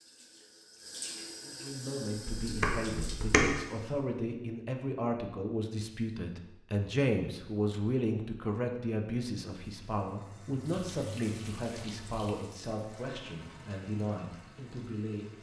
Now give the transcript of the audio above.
Moment to be invaded, the king's authority in every article was disputed, and James, who was willing to correct the abuses of his power, would not submit to have his power itself questioned and denied, and to believe